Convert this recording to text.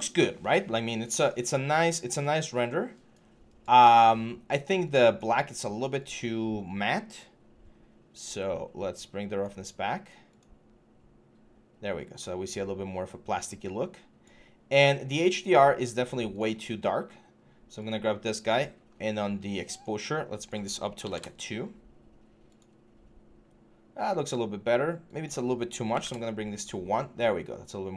good, right? I mean, it's a nice render. I think the black is a little bit too matte. So let's bring the roughness back. There we go. So we see a little bit more of a plasticky look. And the HDR is definitely way too dark. So I'm going to grab this guy. And on the exposure, let's bring this up to like a 2. That looks a little bit better. Maybe it's a little bit too much. So I'm going to bring this to 1. There we go. That's a little bit